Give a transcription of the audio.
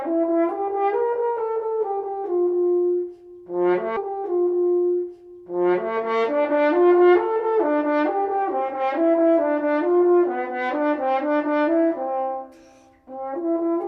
(no speech)